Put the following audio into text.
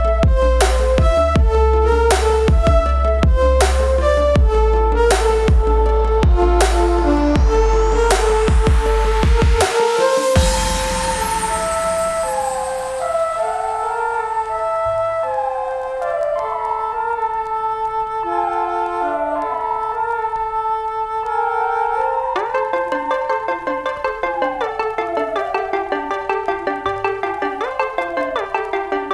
(no speech)